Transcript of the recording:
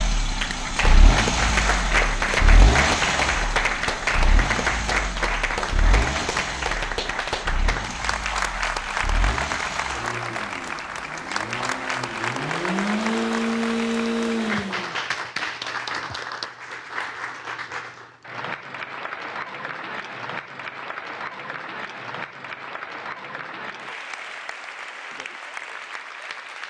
(no speech)